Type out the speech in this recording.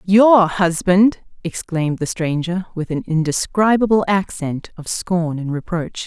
"Your husband!" exclaimed the stranger, with an indescribable accent of scorn and reproach.